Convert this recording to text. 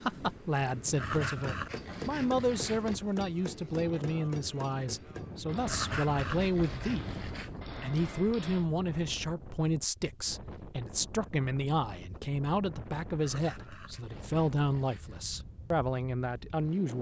"Lad," said Perceval, "my mother's servants were not used to play with me in this wise, so thus will I play with thee." And he threw at him one of his sharp pointed sticks, and it struck him in the eye and came out at the back of his head, so that he fell down lifeless. Traveling in that unusual